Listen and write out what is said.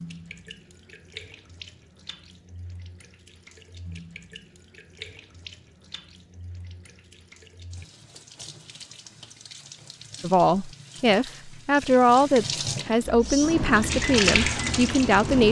Of all, if, after all that has openly passed between them, you can doubt the nature